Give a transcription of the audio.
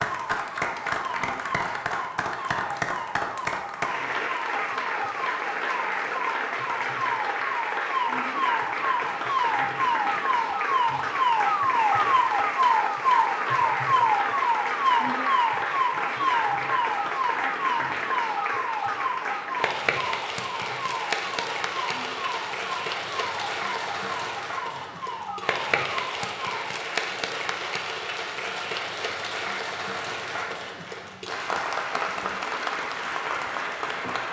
(no speech)